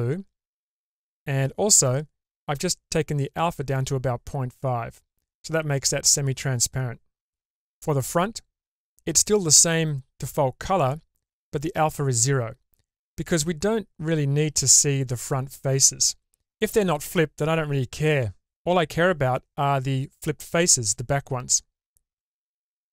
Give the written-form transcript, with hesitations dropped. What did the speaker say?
And also, I've just taken the alpha down to about 0.5. So that makes that semi-transparent. For the front, it's still the same default color, but the alpha is 0, because we don't really need to see the front faces. If they're not flipped, then I don't really care. All I care about are the flipped faces, the back ones.